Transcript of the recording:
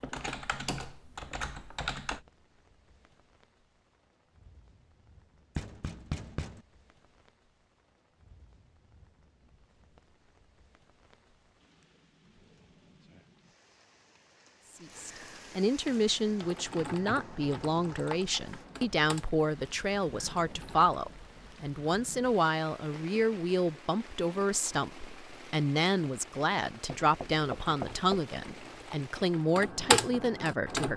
An intermission which would not be of long duration. The downpour, the trail was hard to follow, and once in a while a rear wheel bumped over a stump, and Nan was glad to drop down upon the tongue again and cling more tightly than ever to her